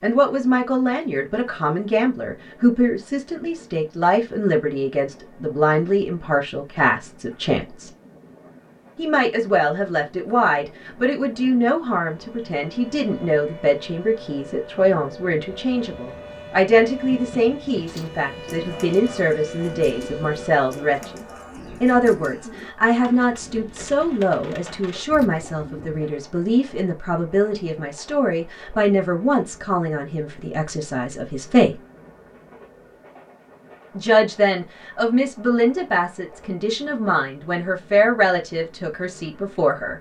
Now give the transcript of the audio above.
And what was Michael Lanyard but a common gambler who persistently staked life and liberty against the blindly impartial casts of chance? He might as well have left it wide, but it would do no harm to pretend he didn't know the bedchamber keys at Troyon's were interchangeable. Identically the same keys, in fact, that have been in service in the days of Marcel the Wretched. In other words, I have not stooped so low as to assure myself of the reader's belief in the probability of my story by never once calling on him for the exercise of his faith. Judge, then, of Miss Belinda Bassett's condition of mind when her fair relative took her seat before her.